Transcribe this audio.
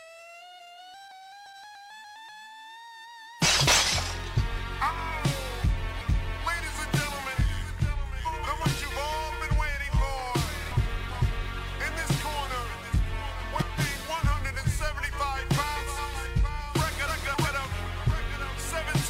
(no speech)